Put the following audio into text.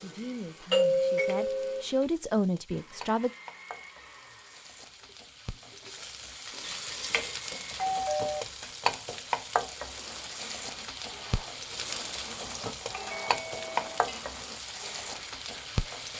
The genius hand, she said, showed its owner to be extravagant.